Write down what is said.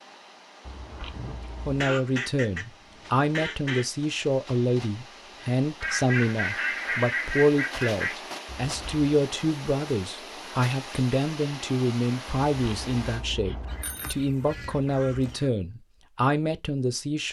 On our return, I met on the seashore a lady, handsome enough, but poorly clothed. As to your 2 brothers, I have condemned them to remain 5 years in that shape. To embark on our return, I met on the seashore